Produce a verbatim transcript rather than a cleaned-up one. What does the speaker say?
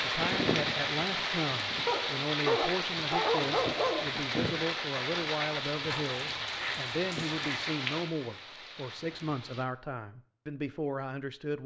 The time had at last come when only a portion of his face would be visible for a little while above the hills, and then he would be seen no more for six months of our time. Even before I understood